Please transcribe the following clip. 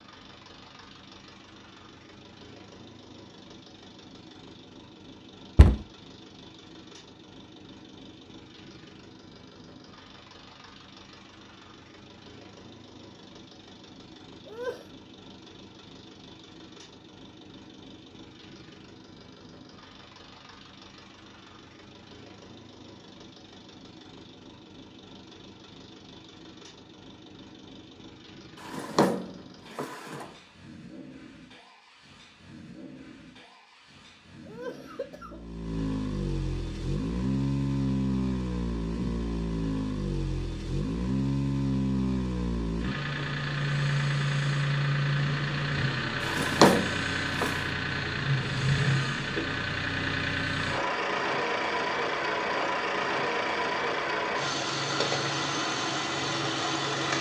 (no speech)